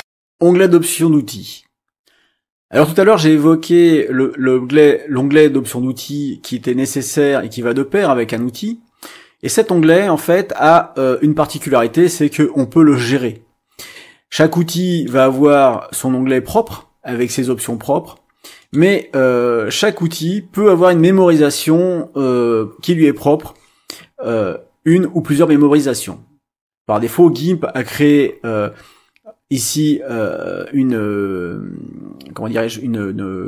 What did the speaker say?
Onglet d'options d'outils. Alors tout à l'heure, j'ai évoqué l'onglet d'options d'outils qui était nécessaire et qui va de pair avec un outil. Et cet onglet, en fait, a une particularité, c'est qu'on peut le gérer. Chaque outil va avoir son onglet propre, avec ses options propres, mais chaque outil peut avoir une mémorisation qui lui est propre, une ou plusieurs mémorisations. Par défaut, GIMP a créé ici une